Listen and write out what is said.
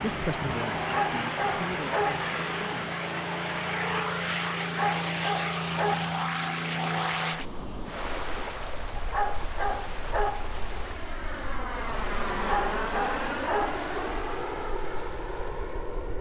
This person was, it seems, created for a small crowd.